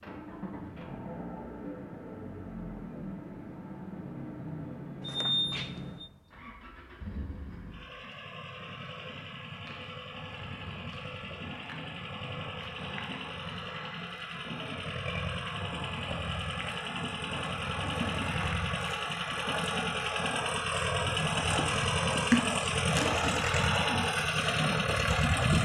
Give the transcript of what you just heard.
(no speech)